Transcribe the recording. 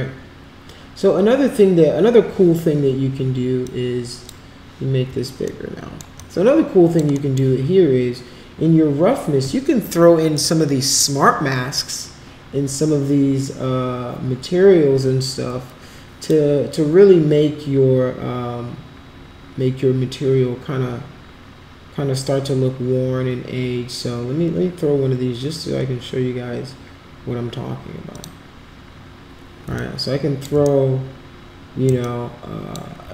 So another cool thing that you can do is, you make this bigger now. So another cool thing you can do here is, in your roughness, you can throw in some of these smart masks and some of these materials and stuff to really make your material kind of start to look worn and aged. So let me throw one of these just so I can show you guys what I'm talking about. All right, so I can throw, you know,